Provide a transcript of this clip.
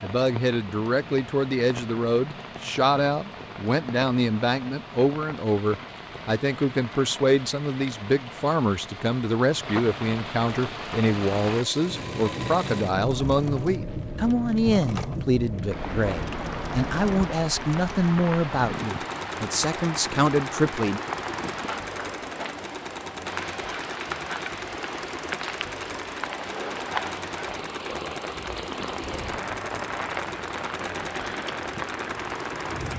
The bug headed directly toward the edge of the road, shot out, went down the embankment over and over. I think we can persuade some of these big farmers to come to the rescue if we encounter any walruses or crocodiles among the wheat. Come on in, pleaded Vic Gray, and I won't ask nothing more about you. But seconds counted triply.